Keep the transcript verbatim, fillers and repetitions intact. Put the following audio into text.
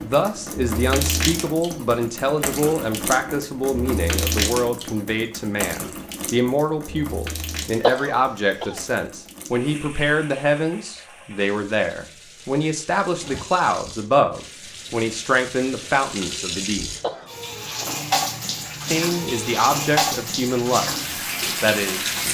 Thus is the unspeakable but intelligible and practicable meaning of the world conveyed to man, the immortal pupil, in every object of sense. When he prepared the heavens, they were there. When he established the clouds above, when he strengthened the fountains of the deep. Pain is the object of human lust, that is,